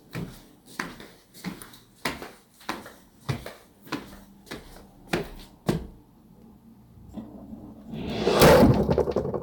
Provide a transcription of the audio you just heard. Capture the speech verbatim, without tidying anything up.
(no speech)